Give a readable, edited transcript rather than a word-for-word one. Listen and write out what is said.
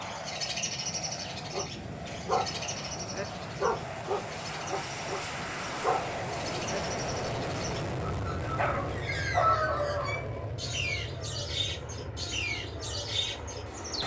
(no speech)